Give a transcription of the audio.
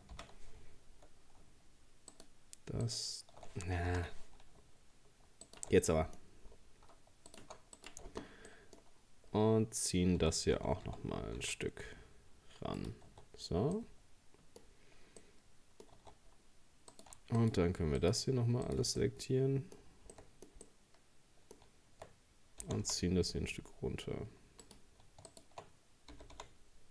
Das... Na. Jetzt aber. Und ziehen das hier auch noch mal ein Stück ran. So. Und dann können wir das hier noch mal alles selektieren. Und ziehen das hier ein Stück runter.